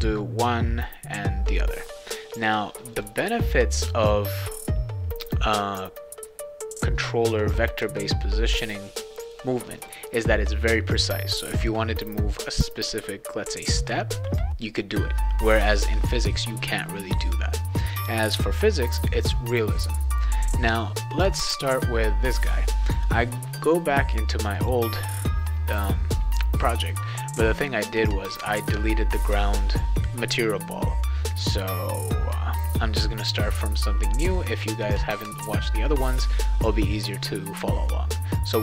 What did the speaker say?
do one and the other. Now, the benefits of controller vector-based positioning movement is that it's very precise. So if you wanted to move a specific, let's say, step, you could do it. Whereas in physics, you can't really do that. As for physics, it's realism. Now, let's start with this guy. I go back into my old project, but the thing I did was I deleted the ground material ball. So I'm just gonna start from something new. If you guys haven't watched the other ones, it'll be easier to follow along. So